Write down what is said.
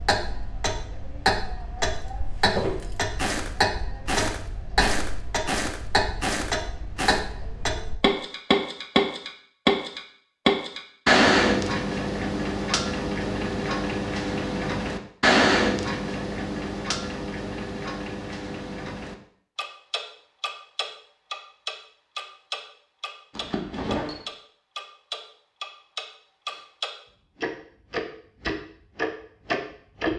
(no speech)